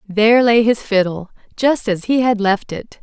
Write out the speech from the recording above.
There lay his fiddle, just as he had left it.